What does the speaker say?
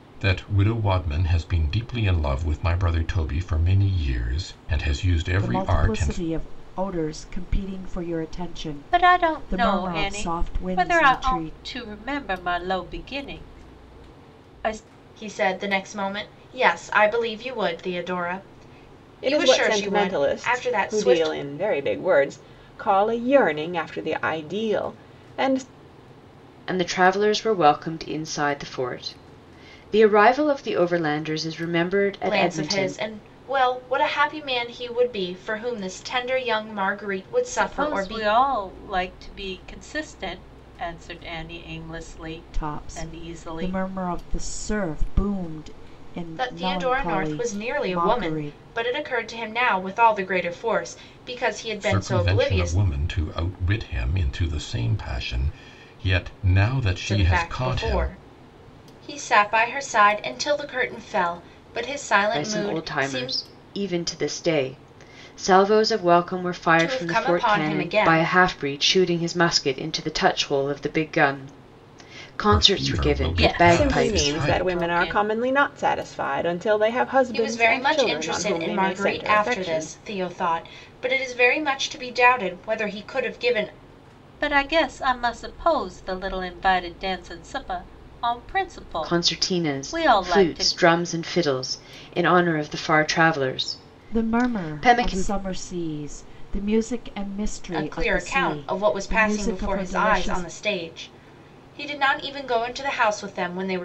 that widow Wadman has been deeply in love with my brother Toby for many years, and has used every art and... The multiplicity of odors competing for your attention. But I don't know, Annie, whether I ought to remember my low beginning. He said the next moment. Yes, I believe you would, Theodora. It is what sentimentalists, after that who deal in very big words, call a yearning after the ideal, and the travellers were welcomed inside the fort. The arrival of the Overlanders is remembered at Edmonton. Well, what a happy man he would be for whom this tender young Marguerite would suffer or be... we all like to be consistent, answered Annie aimlessly and easily. The murmur of the surf boomed in that Theodora North was nearly a woman, but it occurred to him now with all the greater force, because he had been so oblivious. For preventing a woman to outwit him into the same passion, yet now that she has caught him... He sat by her side until the curtain fell, but his silent mood old-timers, even to this day. Salvos of welcome were fired from the fort cannon by a half-breed shooting his musket into the touch-hole of the big gun. Concerts were given with bagpipes. Means that women are commonly not satisfied until they have husbands and children. He was very much interested in Marguerite after this, Theo thought, but it is very much to be doubted whether he could have given... But I guess I must oppose the little invited dance and supper on principle. Concertinas, flutes, drums, and fiddles, in honor of the far travellers. The murmur of summer seas, the music and mystery of the sea. A clear account of what was passing before his eyes on the stage. He did not even go into the house with them when they were